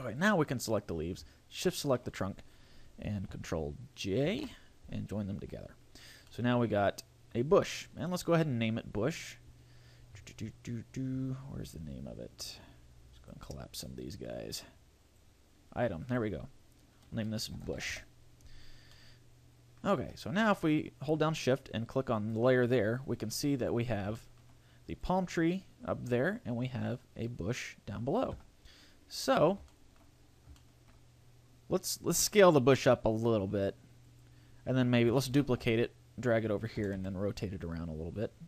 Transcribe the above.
Alright, now we can select the leaves, shift select the trunk, and Control J, and join them together. So now we got a bush, and let's go ahead and name it bush. Where's the name of it? Let's go and collapse some of these guys. Item, there we go. I'll name this bush. Okay, so now if we hold down shift and click on the layer there, we can see that we have the palm tree up there, and we have a bush down below. So let's scale the bush up a little bit, and then maybe let's duplicate it, drag it over here, and then rotate it around a little bit.